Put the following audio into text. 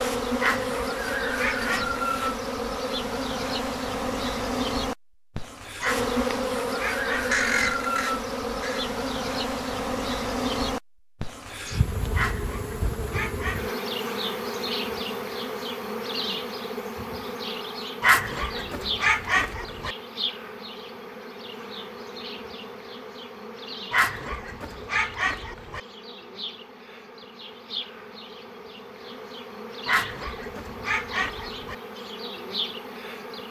(no speech)